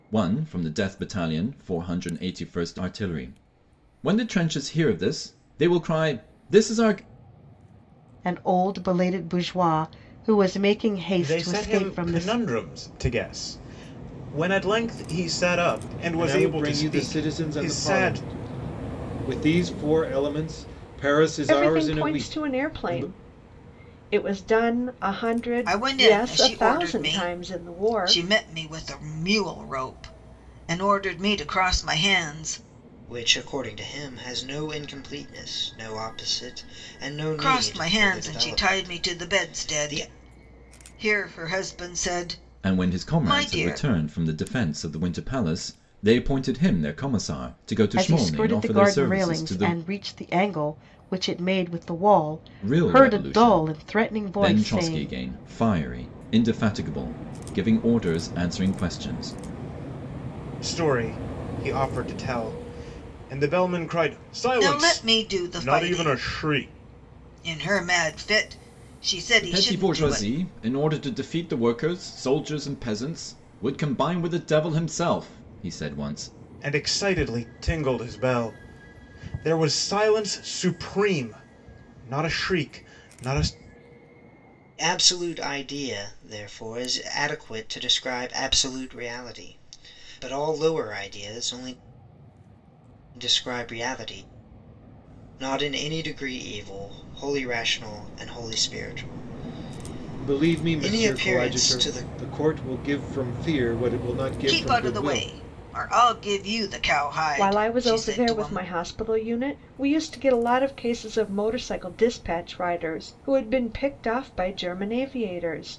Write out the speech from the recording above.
1 from the Death Battalion, 481st Artillery. When the trenches hear of this, they will cry, "This is our..." An old belated bourgeois who was making haste to escape from the conundrums to guess. When at length he sat up and was able to speak, the citizens and the Parliament. With these 4 elements, Paris is ours in a week. Everything points to an airplane. It was done 100, yes, 1,000 times in the war. She met me with a mule rope and ordered me to cross my hands. Which, according to him, has no incompleteness, no opposite, and no need. Crossed my hands and she tied me to the bedstead. Here her husband said, and when his comrades had returned from the defense of the Winter Palace, they appointed him their commissar to go to Smolny and offer their services to the... and reached the angle which it made with the wall, heard a dull and threatening voice saying... Then Trotsky again, fiery, indefatigable, giving orders, answering questions. Story he offered to tell, and the bellman cried, "Silence! Now let me do the fighting." Not even a shriek. In her mad fit, she said he shouldn't do it. Petty bourgeoisie, in order to defeat the workers, soldiers and peasants, would combine with the devil himself, he said once. And excitedly tingled his bell. There was silence supreme. Not a shriek, not a... Absolute idea, therefore, is adequate to describe absolute reality. But all lower ideas only describe reality, not in any degree evil, wholly rational, and wholly spiritual. Believe me, Monsieur Coadjutor, the court will give from fear what it will not give from goodwill. Keep out of the way, or I'll give you the cowhide. While I was over there with my hospital unit, we used to get a lot of cases of motorcycle dispatch riders who had been picked off by German aviators.